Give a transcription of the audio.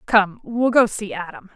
Come, we'll go see Adam.